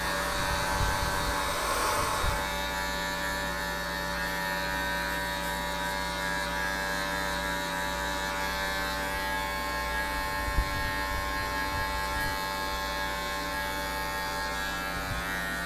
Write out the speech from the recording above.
(no speech)